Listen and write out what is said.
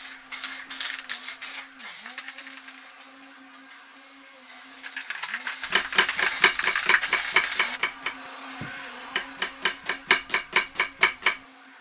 (no speech)